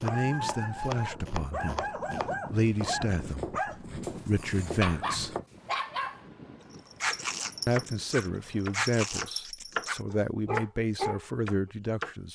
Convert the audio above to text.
The names then flashed upon him. Lady Statham, Richard Vance. Now consider a few examples, so that we may base our further deductions